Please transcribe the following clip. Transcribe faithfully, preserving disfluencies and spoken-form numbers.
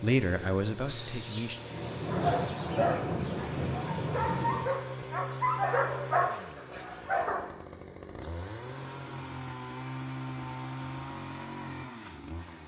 Later, I was about to take Nisha.